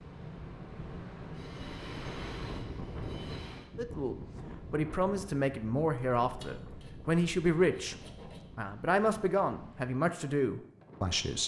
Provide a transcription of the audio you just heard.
Little, but he promised to make it more hereafter, when he should be rich. But I must be gone, having much to do. Flashes.